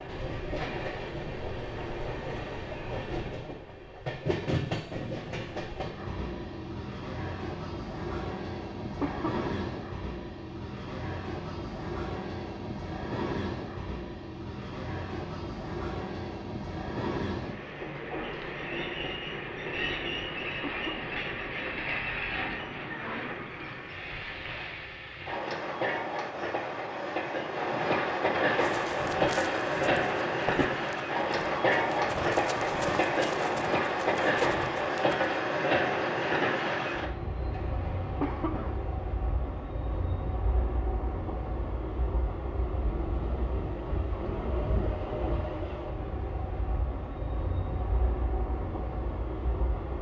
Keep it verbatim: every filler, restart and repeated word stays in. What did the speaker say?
(no speech)